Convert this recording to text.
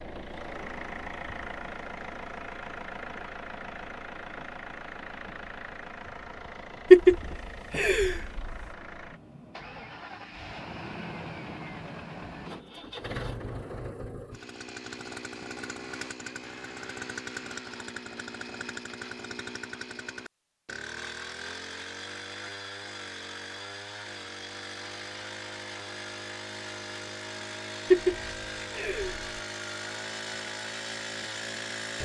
(no speech)